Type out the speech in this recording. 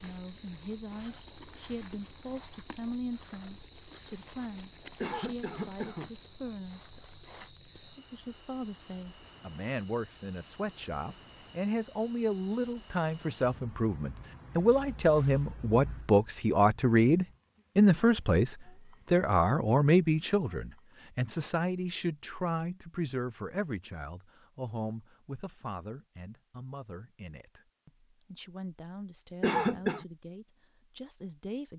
Now, in his eyes, she had been false to family and friends, to the clan, and she had decided to turn on us. What would her father say? A man works in a sweatshop and has only a little time for self-improvement. And will I tell him what books he ought to read? In the first place, there are or may be children, and society should try to preserve for every child a home with a father and a mother in it. And she went down the stairs and out to the gate, just as Dave